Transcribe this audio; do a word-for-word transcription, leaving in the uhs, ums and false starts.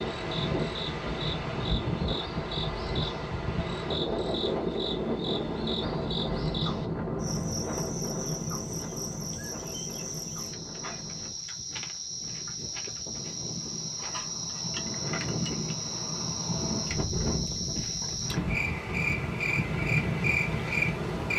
(no speech)